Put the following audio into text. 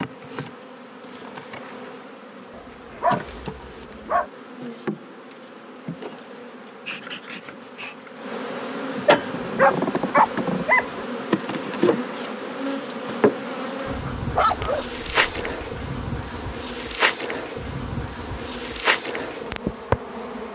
(no speech)